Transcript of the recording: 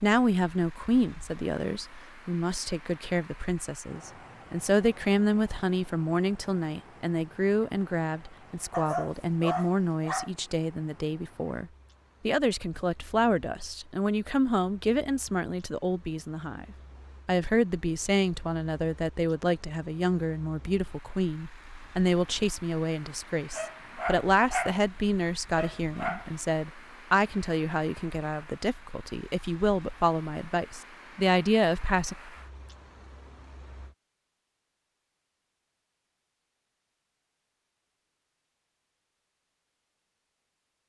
"Now we have no queen," said the others. "We must take good care of the princesses." And so they crammed them with honey from morning till night, and they grew and grabbed and squabbled and made more noise each day than the day before. The others can collect flower dust, and when you come home, give it in smartly to the old bees in the hive. I have heard the bees saying to one another that they would like to have a younger and more beautiful queen, and they will chase me away in disgrace. But at last the head bee nurse got a hearing, and said, "I can tell you how you can get out of the difficulty, if you will but follow my advice." The idea of passing